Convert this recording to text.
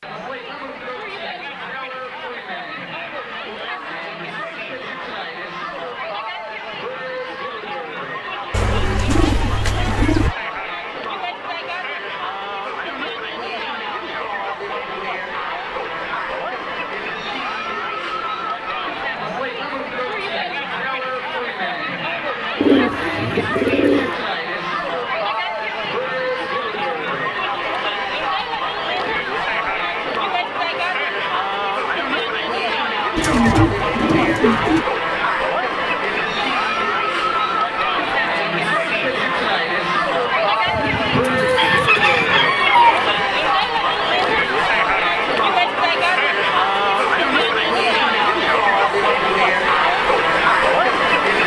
(no speech)